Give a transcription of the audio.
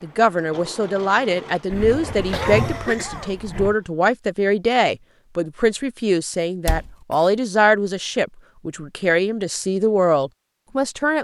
The governor was so delighted at the news that he begged the prince to take his daughter to wife that very day, but the prince refused, saying that all he desired was a ship which would carry him to see the world. "You must turn at